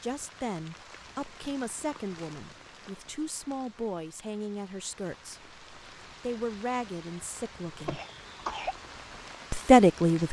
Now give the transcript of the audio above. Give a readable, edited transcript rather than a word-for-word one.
Just then, up came a second woman, with 2 small boys hanging at her skirts. They were ragged and sick-looking. Pathetically, with